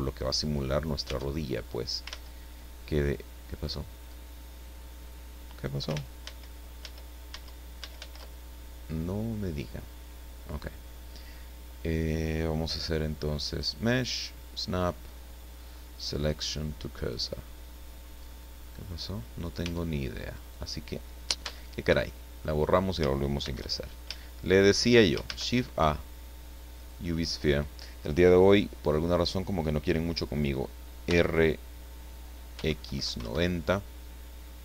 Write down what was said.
lo que va a simular nuestra rodilla, pues quede... ¿Qué pasó? ¿Qué pasó? No me diga. Ok. Vamos a hacer entonces mesh, snap, selection to cursor. ¿Qué pasó? No tengo ni idea. Así que, qué caray. La borramos y la volvemos a ingresar. Le decía yo, Shift A, UV Sphere. El día de hoy, por alguna razón, como que no quieren mucho conmigo. RX90.